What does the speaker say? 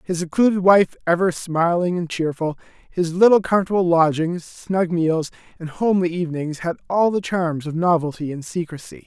his secluded wife ever smiling and cheerful, his little comfortable lodgings, snug meals, and homely evenings had all the charms of novelty and secrecy.